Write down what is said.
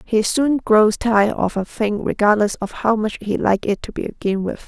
He soon grows tired of a thing regardless of how much he liked it to begin with.